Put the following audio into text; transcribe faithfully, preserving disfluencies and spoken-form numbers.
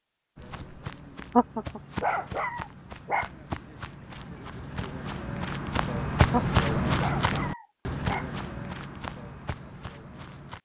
(no speech)